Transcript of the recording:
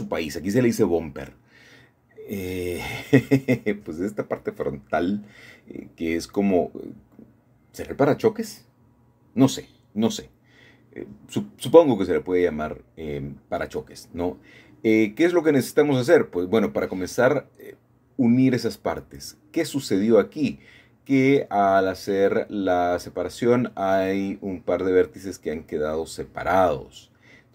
país. Aquí se le dice bumper. Pues esta parte frontal que es como... ¿será el parachoques? No sé. Supongo que se le puede llamar parachoques, ¿no? ¿Qué es lo que necesitamos hacer? Pues bueno, para comenzar, unir esas partes. ¿Qué sucedió aquí? Que al hacer la separación hay un par de vértices que han quedado separados.